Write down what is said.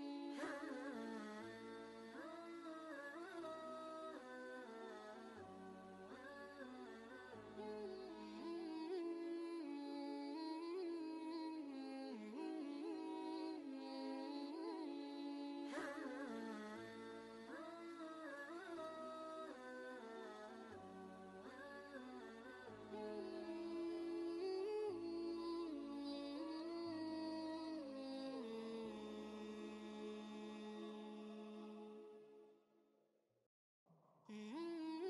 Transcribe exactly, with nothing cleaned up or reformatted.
Mm-hmm.